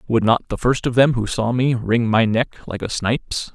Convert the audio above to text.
Would not the first of them who saw me wring my neck like a snipe's?